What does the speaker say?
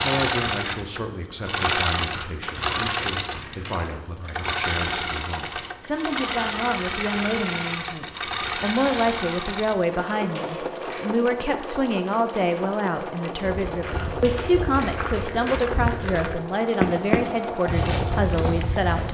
However, I shall certainly accept it by invitation. At least you'll find out whether I have a chance to do well. Something had gone wrong with the unloading arrangements, or more likely with the railway behind me, and we were kept swinging all day well out in the turbid river. It was too comic to have stumbled across Europe and lighted on the very headquarters of the puzzle we had set out to